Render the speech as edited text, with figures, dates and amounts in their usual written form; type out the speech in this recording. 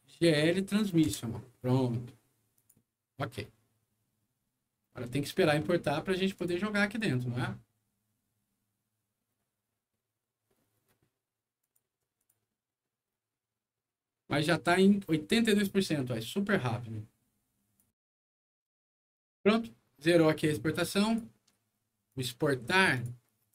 GL Transmission. Pronto. Ok. Agora tem que esperar importar para a gente poder jogar aqui dentro, não é? Mas já está em 82%, é super rápido. Pronto, zerou aqui a exportação. O exportar